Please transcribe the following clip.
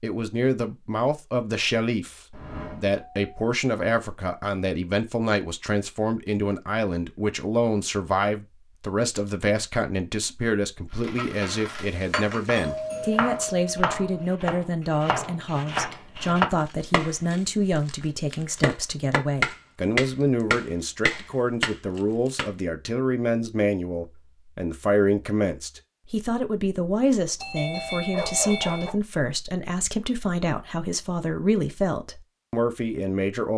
It was near the mouth of the Shelif that a portion of Africa on that eventful night was transformed into an island which alone survived. The rest of the vast continent disappeared as completely as if it had never been. Seeing that slaves were treated no better than dogs and hogs, John thought that he was none too young to be taking steps to get away. Gun was maneuvered in strict accordance with the rules of the artilleryman's manual, and the firing commenced. He thought it would be the wisest thing for him to see Jonathan first and ask him to find out how his father really felt. Murphy and Major